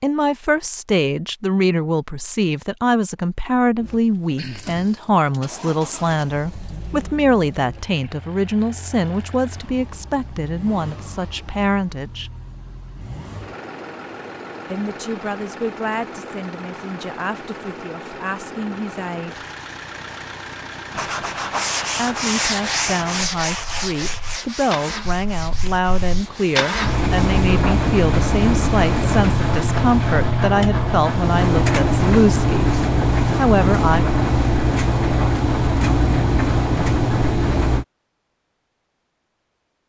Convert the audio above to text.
In my first stage, the reader will perceive that I was a comparatively weak and harmless little slander, with merely that taint of original sin which was to be expected in one of such parentage. Then the two brothers were glad to send a messenger after Frithiof, asking his aid. As we passed down the high street, the bells rang out loud and clear, and they made me feel the same slight sense of discomfort that I had felt when I looked at Zaluski. However,